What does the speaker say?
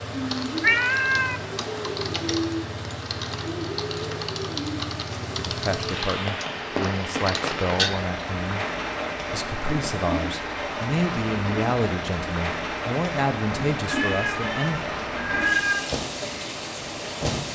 Patched her partner, doing a slack spell one afternoon. "This caprice of ours may be in reality, gentlemen, more advantageous for us than anything."